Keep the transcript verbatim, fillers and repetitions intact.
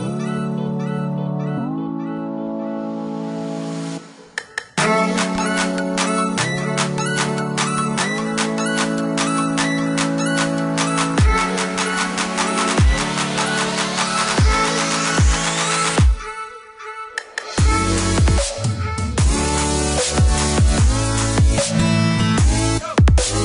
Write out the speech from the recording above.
(no speech)